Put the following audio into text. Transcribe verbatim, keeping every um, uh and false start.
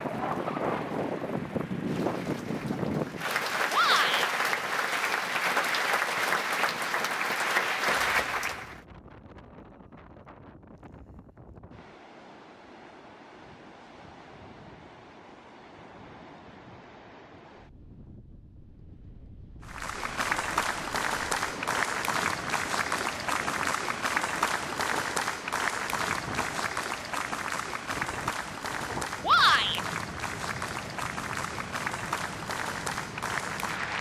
(no speech)